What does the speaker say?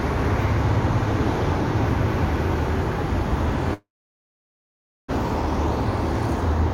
(no speech)